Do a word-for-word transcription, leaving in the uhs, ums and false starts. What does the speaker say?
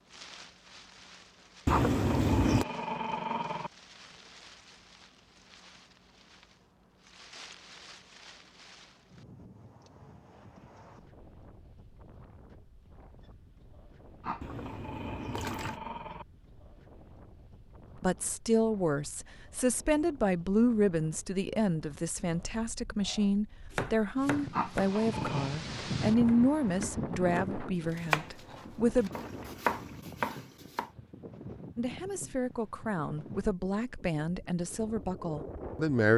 But still worse, suspended by blue ribbons to the end of this fantastic machine, there hung, by way of car, an enormous drab beaver hat with a, and a hemispherical crown with a black band and a silver buckle. Been married